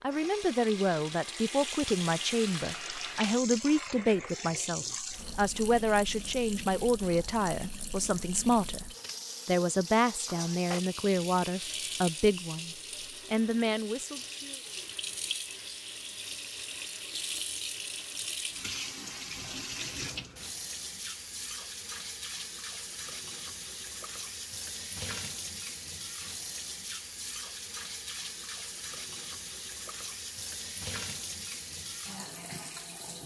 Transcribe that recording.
I remember very well that before quitting my chamber, I held a brief debate with myself as to whether I should change my ordinary attire for something smarter. There was a bass down there in the clear water, a big one, and the man whistled.